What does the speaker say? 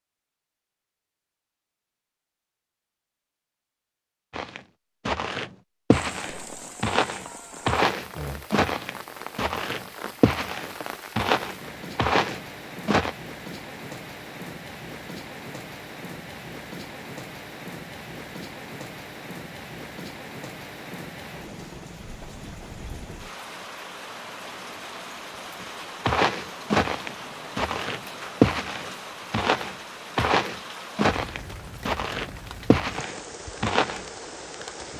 (no speech)